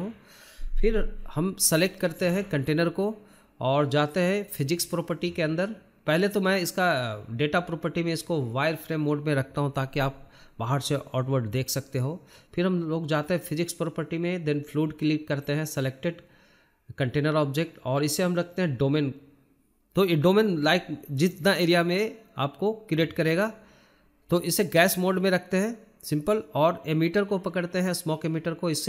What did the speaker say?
फिर हम सेलेक्ट करते हैं कंटेनर को और जाते हैं फिजिक्स प्रॉपर्टी के अंदर। पहले तो मैं इसका डेटा प्रॉपर्टी में इसको वायर फ्रेम मोड में रखता हूँ ताकि आप बाहर से आउटवर्ड देख सकते हो। फिर हम लोग जाते हैं फिजिक्स प्रॉपर्टी में, देन फ्लूइड क्लिक करते हैं सेलेक्टेड कंटेनर ऑब्जेक्ट और इसे हम रखते हैं डोमेन। तो ये डोमेन लाइक जितना एरिया में आपको क्रिएट करेगा, तो इसे गैस मोड में रखते हैं सिंपल। और एमीटर को पकड़ते हैं, स्मोक एमीटर को, इससे